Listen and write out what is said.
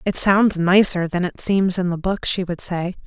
"It sounds nicer than it seems in the book," she would say.